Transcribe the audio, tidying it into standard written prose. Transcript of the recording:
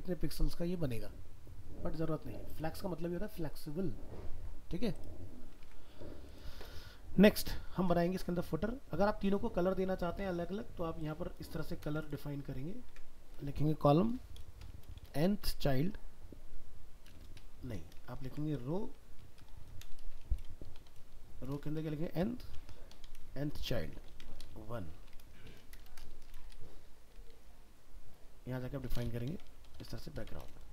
इतने पिक्सल्स का ये बनेगा, बट ज़रूरत नहीं। फ्लैक्स का मतलब ये होता है फ्लैक्सिबल, ठीक है। नेक्स्ट हम बनाएंगे इसके अंदर फुटर। अगर आप तीनों को कलर देना चाहते हैं अलग अलग, तो आप यहाँ पर इस तरह से कलर डिफाइन करेंगे, लिखेंगे कॉलम nth चाइल्ड, नहीं आप लिखेंगे रो के अंदर क्या लिखेंगे nth चाइल्ड 1, यहाँ जाके आप डिफाइन करेंगे इस तरह से बैकग्राउंड।